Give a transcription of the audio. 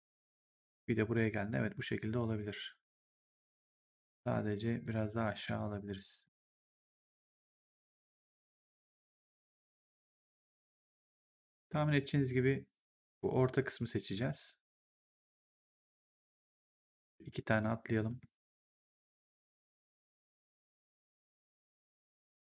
Bir de buraya geldi. Evet, bu şekilde olabilir. Sadece biraz daha aşağı alabiliriz. Tahmin edeceğiniz gibi bu orta kısmı seçeceğiz. 2 tane atlayalım.